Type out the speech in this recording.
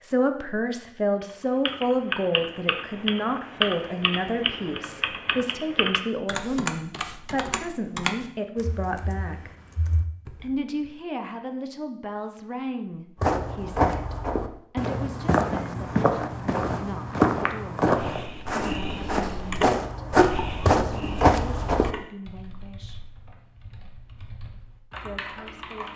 So a purse filled so full of gold that it could not hold another piece was taken to the old woman, but presently it was brought back. "And did you hear how the little bells rang?" he said. And it was just then that little Prince knocked at the door. Without having known that, Prince Marvel had been vanquished. For a purse full of